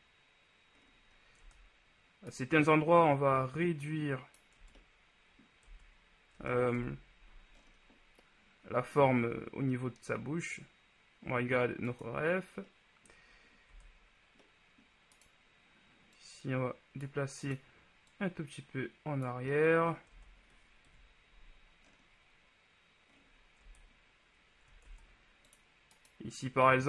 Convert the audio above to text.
À certains endroits, on va réduire la forme au niveau de sa bouche. On regarde notre ref. Ici, on va déplacer un tout petit peu en arrière. Ici, par exemple,